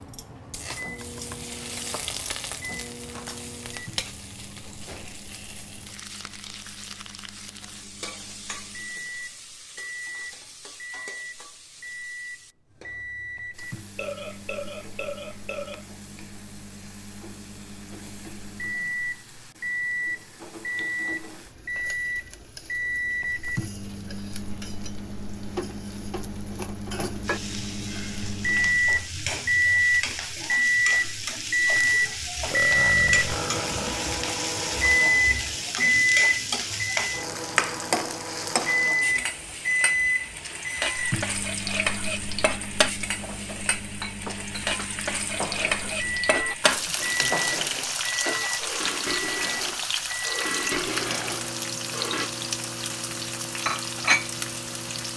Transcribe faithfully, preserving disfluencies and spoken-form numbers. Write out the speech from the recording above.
(no speech)